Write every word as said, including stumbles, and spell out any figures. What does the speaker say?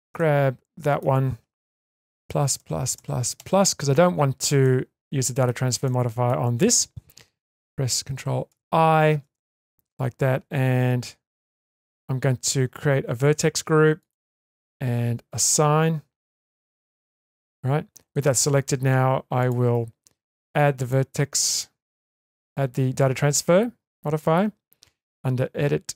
grab that one, plus, plus, plus, plus, because I don't want to use the data transfer modifier on this. Press Control I, like that, and I'm going to create a vertex group and assign. All right, with that selected now, I will add the vertex, add the data transfer modifier under Edit,